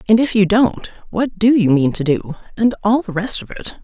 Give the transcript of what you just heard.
And if you don't, what do you mean to do? And all the rest of it.